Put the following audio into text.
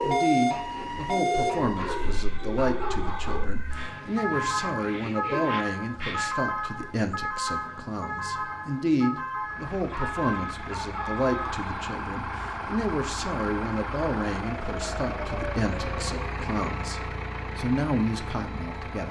Indeed, the whole performance was a delight to the children, and they were sorry when a bell rang and put a stop to the antics of the clowns. Indeed, the whole performance was a delight to the children, and they were sorry when a bell rang and put a stop to the antics of the clowns. So now we use cotton all together.